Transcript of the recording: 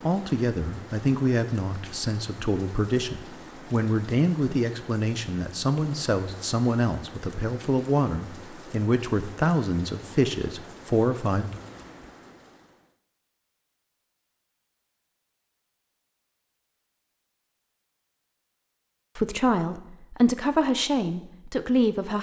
Altogether, I think we have not a sense of total perdition. When we're damned with the explanation that someone soused someone else with a pailful of water, in which were thousands of fishes, 4 or 5... with child, and to cover her shame, took leave of her